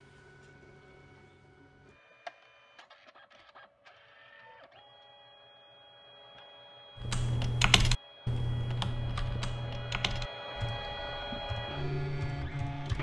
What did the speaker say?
(no speech)